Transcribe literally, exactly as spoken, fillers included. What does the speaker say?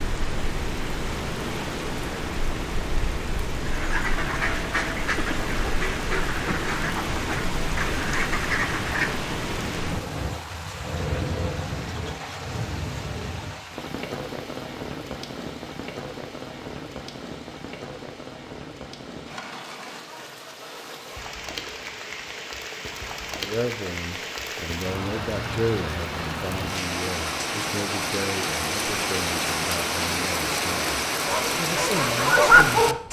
Reverend, and there are no bacteria have been found in the air. This may be carried and other things are not unknown.